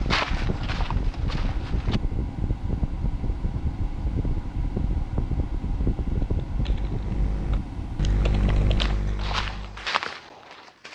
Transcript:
(no speech)